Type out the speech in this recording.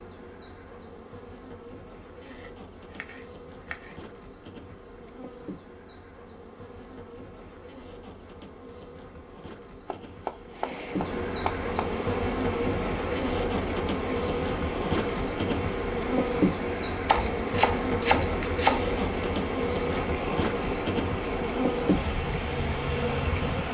(no speech)